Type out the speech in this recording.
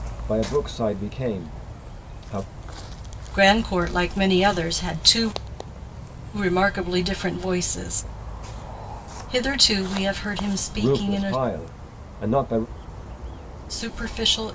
By a brookside we came. Grandcourt, like many others, had two remarkably different voices. Hitherto we have heard him speaking in a superficial,